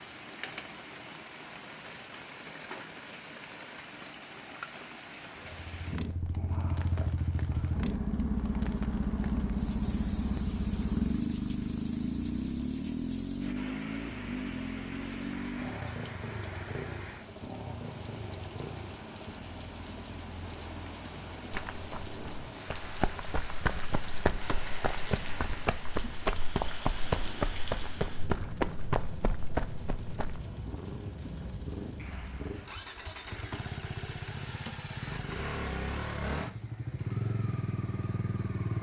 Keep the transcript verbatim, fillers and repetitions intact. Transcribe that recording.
(no speech)